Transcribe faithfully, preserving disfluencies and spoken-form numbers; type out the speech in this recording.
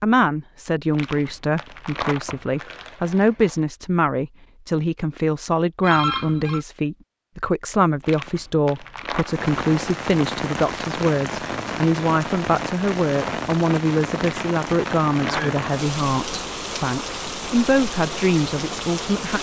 "A man," said young Brewster conclusively, "has no business to marry till he can feel solid ground under his feet." The quick slam of the office door put a conclusive finish to the doctor's words, and his wife went back to her work on one of Elizabeth's elaborate garments with a heavy heart. Thanks. And both had dreams of its ultimate